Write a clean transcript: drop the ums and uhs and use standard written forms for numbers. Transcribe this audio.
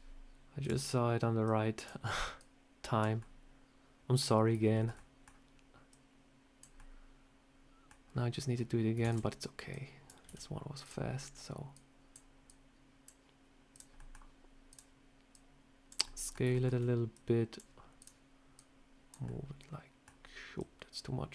I just saw it on the right time. I'm sorry again. Now I just need to do it again, but it's okay. This one was fast, so scale it a little bit. Move it like, oh, that's too much.